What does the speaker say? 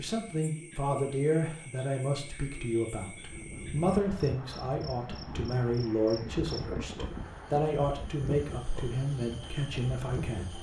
Something, Father dear, that I must speak to you about. Mother thinks I ought to marry Lord Chislehurst, that I ought to make up to him and catch him if I can.